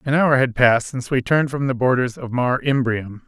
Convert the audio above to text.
An hour had passed since we turned from the borders of Mare Imbrium,